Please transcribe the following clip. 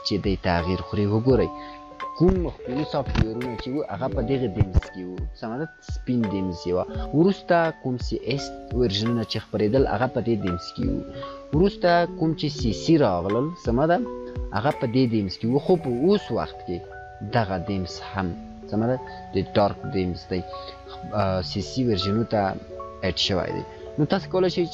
چې د تغییر خوري وګورئ کوم خپل سافټویرونه چې و هغه په دغه دیمز کې و سمات سپین دیمز و ورسته کوم سی اس ورژنونه چې خبرېدل هغه په دې دیمز کې و ورسته کوم چې سی سی راغلل سمات هغه په دې دیمز کې و خو په اوس وخت کې دغه دیمز هم سمات د ډارک دیمز دی سی سی ورژنو ته اډ شوی دی نو تاسو کولای شئ